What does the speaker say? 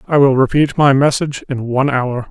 I will repeat my message in 1 hour.